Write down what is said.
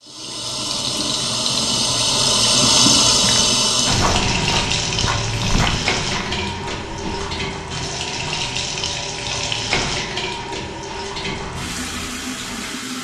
(no speech)